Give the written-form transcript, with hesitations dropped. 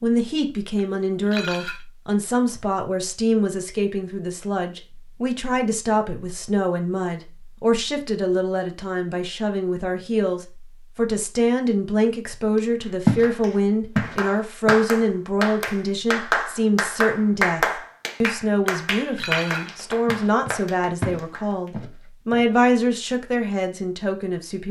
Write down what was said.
When the heat became unendurable, on some spot where steam was escaping through the sludge, we tried to stop it with snow and mud, or shifted a little at a time by shoving with our heels, for to stand in blank exposure to the fearful wind in our frozen and broiled condition seemed certain death. New snow was beautiful, and storms not so bad as they were called. My advisors shook their heads in token of superiority.